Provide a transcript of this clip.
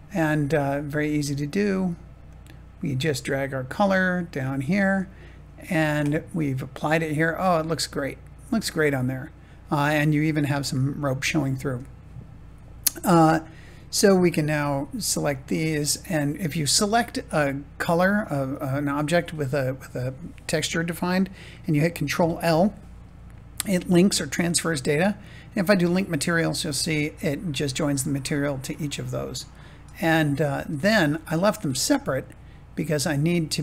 And very easy to do. We just drag our color down here and we've applied it here. Oh, it looks great. Looks great on there. And you even have some rope showing through. So we can now select these, and if you select a color of an object with a texture defined and you hit Control-L, it links or transfers data. And if I do link materials, you'll see it just joins the material to each of those. And then I left them separate because I need to